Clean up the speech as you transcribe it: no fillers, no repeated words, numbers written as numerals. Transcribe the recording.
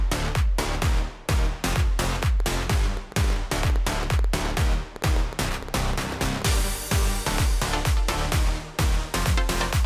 (no speech)